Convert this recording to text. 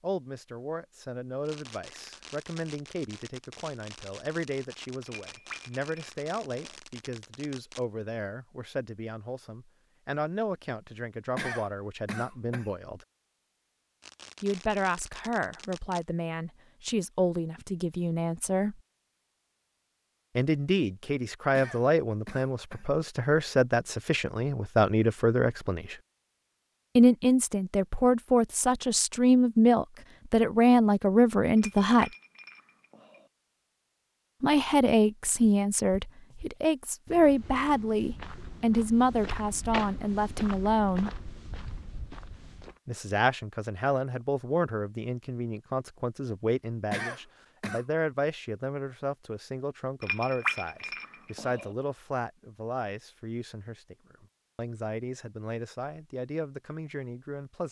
Old Mr. Worrett sent a note of advice, recommending Katie to take a quinine pill every day that she was away, never to stay out late, because the dews over there were said to be unwholesome, and on no account to drink a drop of water which had not been boiled. "You'd better ask her," replied the man. "She is old enough to give you an answer." And indeed, Katie's cry of delight when the plan was proposed to her said that sufficiently, without need of further explanation. In an instant there poured forth such a stream of milk that it ran like a river into the hut. "My head aches," he answered. "It aches very badly." And his mother passed on and left him alone. Mrs. Ashe and Cousin Helen had both warned her of the inconvenient consequences of weight in baggage, and by their advice she had limited herself to a single trunk of moderate size, besides a little flat valise for use in her stateroom. Anxieties had been laid aside, the idea of the coming journey grew unpleasant.